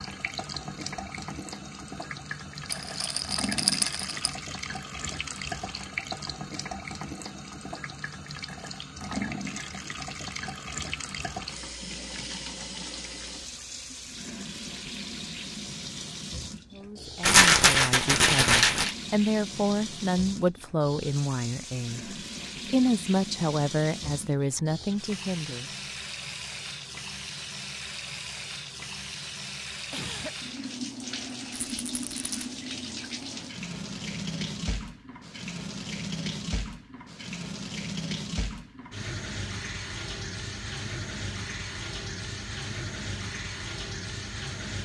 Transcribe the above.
And therefore none would flow in wire A. Inasmuch, however, as there is nothing to hinder